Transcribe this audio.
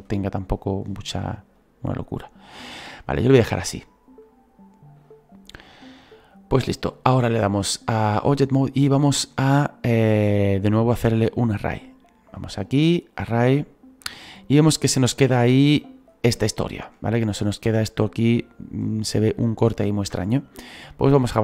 tenga tampoco una locura. Vale, yo lo voy a dejar así. Pues listo, ahora le damos a Object Mode y vamos a de nuevo hacerle un array. Vamos aquí, array, y vemos que se nos queda ahí esta historia, ¿vale? Que no se nos queda esto aquí, se ve un corte ahí muy extraño. Pues vamos a